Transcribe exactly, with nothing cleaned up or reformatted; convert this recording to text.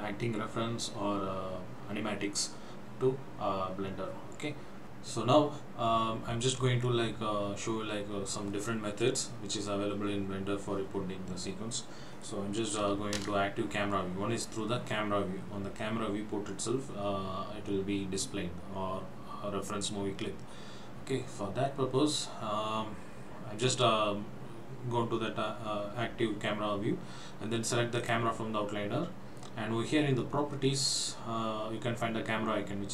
acting reference or uh, animatics to uh, Blender. Okay, so now um, I'm just going to like uh, show you like uh, some different methods which is available in Blender for reporting the sequence. So I'm just uh, going to active camera view. One is through the camera view. On the camera viewport itself, uh, it will be displayed or a reference movie clip. Okay, for that purpose, um, I just uh, go to that uh, uh, active camera view and then select the camera from the outliner. And over here in the properties, uh, you can find the camera icon which